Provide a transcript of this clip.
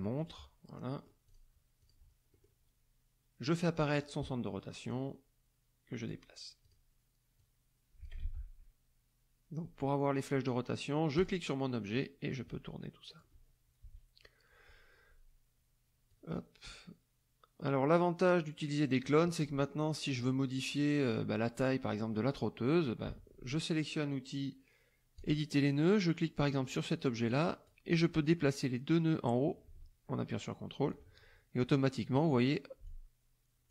montre, voilà. Je fais apparaître son centre de rotation, que je déplace. Donc pour avoir les flèches de rotation, je clique sur mon objet et je peux tourner tout ça. Hop. Alors l'avantage d'utiliser des clones, c'est que maintenant si je veux modifier la taille par exemple de la trotteuse, je sélectionne l'outil éditer les nœuds, je clique par exemple sur cet objet là, et je peux déplacer les deux nœuds en haut, en appuyant sur CTRL, et automatiquement vous voyez,